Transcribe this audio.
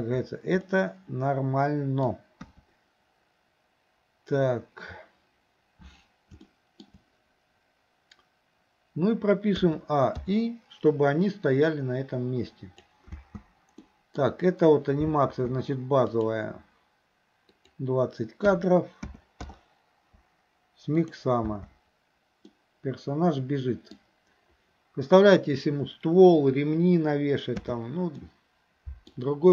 Это нормально. Так. Ну и пропишем А и, чтобы они стояли на этом месте. Так, это вот анимация, значит, базовая. 20 кадров. С миксама. Персонаж бежит. Представляете, если ему ствол, ремни навешать там, ну, другой